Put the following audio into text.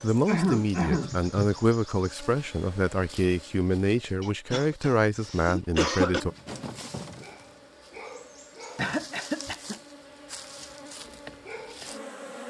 The most immediate and unequivocal expression of that archaic human nature which characterizes man in the predator.